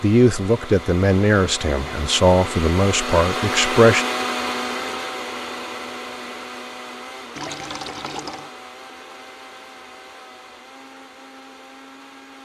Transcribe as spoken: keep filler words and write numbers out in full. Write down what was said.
The youth looked at the men nearest him and saw, for the most part, expression